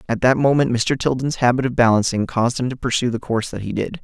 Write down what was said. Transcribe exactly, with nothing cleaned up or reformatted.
At that moment, Mister Tilden's habit of balancing caused him to pursue the course that he did.